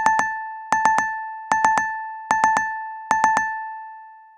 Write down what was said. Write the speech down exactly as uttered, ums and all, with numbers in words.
(no speech)